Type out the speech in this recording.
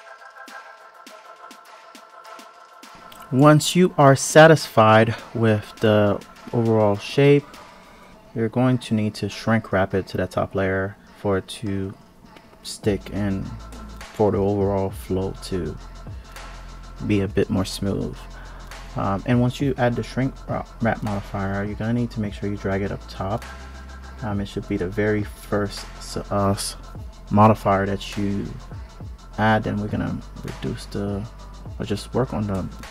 Once you are satisfied with the overall shape, you're going to need to shrink wrap it to that top layer for it to stick and for the overall flow to be a bit more smooth. And once you add the shrink wrap modifier, you're going to need to make sure you drag it up top. It should be the very first modifier that you add, and we're going to reduce or just work on the